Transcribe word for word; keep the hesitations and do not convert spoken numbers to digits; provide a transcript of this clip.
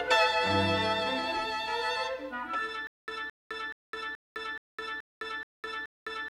(no speech)